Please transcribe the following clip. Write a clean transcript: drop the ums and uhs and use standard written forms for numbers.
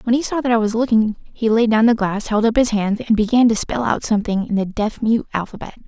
When he saw that I was looking, he laid down the glass, held up his hands, and began to spell out something in the deaf-mute alphabet.